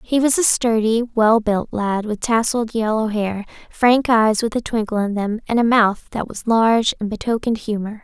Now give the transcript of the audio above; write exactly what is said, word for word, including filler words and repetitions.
He was a sturdy, well-built lad with tousled yellow hair, frank eyes with a twinkle in them, and a mouth that was large and betokened humor.